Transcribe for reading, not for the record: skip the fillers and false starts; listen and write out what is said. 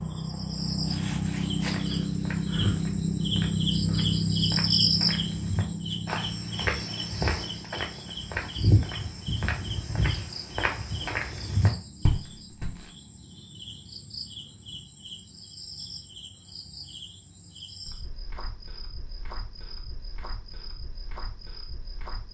(no speech)